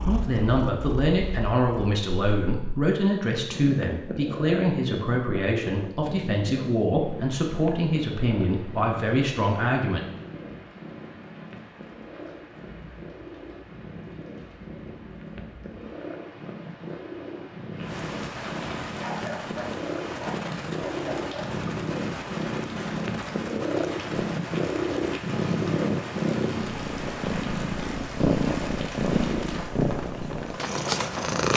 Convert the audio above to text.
One of their number, the learned and Honourable Mr. Logan, wrote an address to them, declaring his appropriation of defensive war and supporting his opinion by very strong argument.